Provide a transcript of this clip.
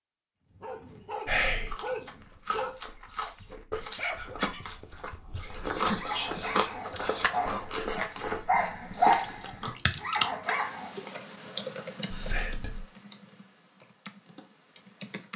(no speech)